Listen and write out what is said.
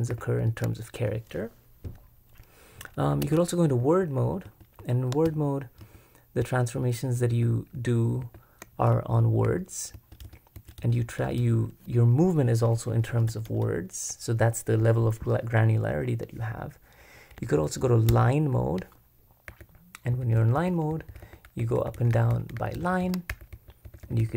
occur in terms of character. You could also go into word mode, and in word mode, the transformations that you do are on words, and your movement is also in terms of words, so that's the level of granularity that you have. You could also go to line mode, and when you're in line mode, you go up and down by line, and you could